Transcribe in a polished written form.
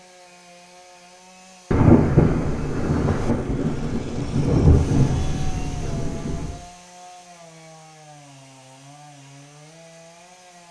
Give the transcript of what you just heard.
(no speech)